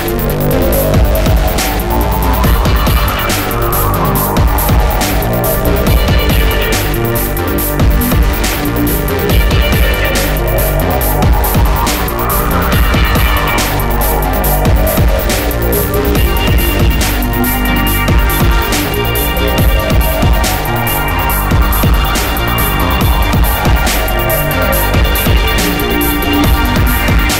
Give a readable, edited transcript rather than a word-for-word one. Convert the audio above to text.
(no speech)